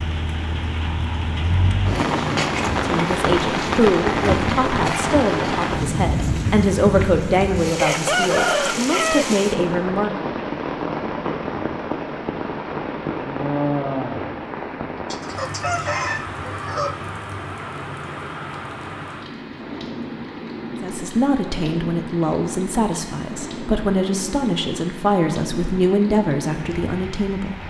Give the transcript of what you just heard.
His agent, who, with the top hat still on the top of his head, and his overcoat dangling about his heels, must have made a remarkable... Success is not attained when it lulls and satisfies, but when it astonishes and fires us with new endeavors after the unattainable.